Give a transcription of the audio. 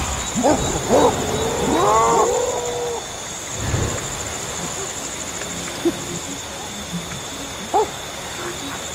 (no speech)